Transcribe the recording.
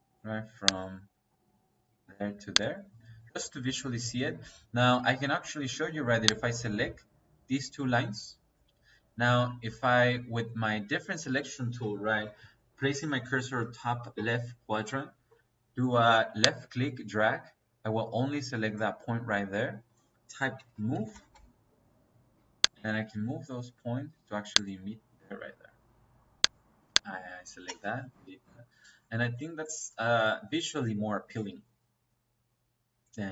right, from there to there, just to visually see it. Now I can actually show you, right, that if I select these two lines, now if I, with my different selection tool, right, placing my cursor top left quadrant, do a left click drag, I will only select that point right there, type move, and I can move those points to actually meet there, right there. I select that, and I think that's visually more appealing.